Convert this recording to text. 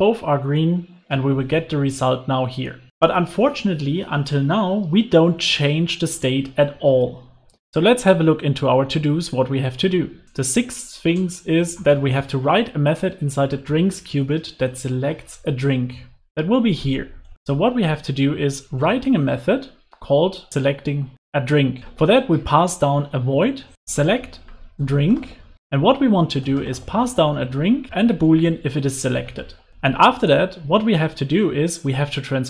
both are green, and we will get the result now here. But unfortunately, until now, we don't change the state at all. So let's have a look into our to-dos, what we have to do. The 6th thing is that we have to write a method inside the drinks qubit that selects a drink. That will be here. So what we have to do is writing a method called selecting a drink. For that, we pass down a void, select drink. And what we want to do is pass down a drink and a boolean if it is selected. And after that, what we have to do is we have to transform